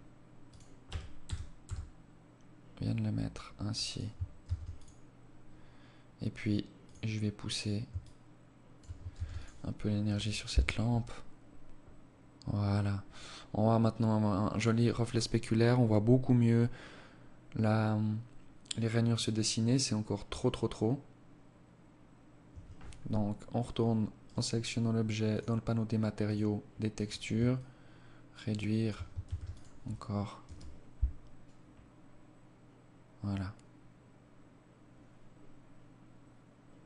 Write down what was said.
Je viens de le mettre ainsi. Et puis, je vais pousser un peu l'énergie sur cette lampe. Voilà. On va maintenant avoir un joli reflet spéculaire. On voit beaucoup mieux les rainures se dessiner. C'est encore trop. Donc, on retourne en sélectionnant l'objet dans le panneau des matériaux, des textures. Réduire. Encore. Voilà.